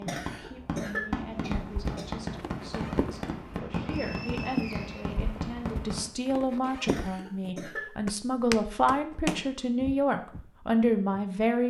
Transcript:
keep them in the edge of these artistic pursuits. But here he evidently intended to steal a march upon me and smuggle a fine picture to New York under my very